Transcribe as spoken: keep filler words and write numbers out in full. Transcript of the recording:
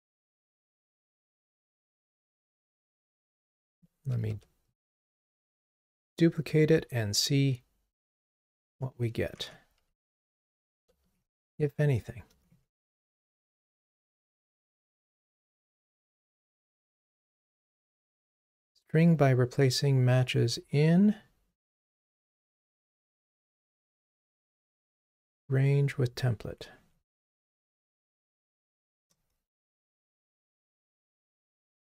Let me duplicate it and see what we get, if anything. String by replacing matches in range with template.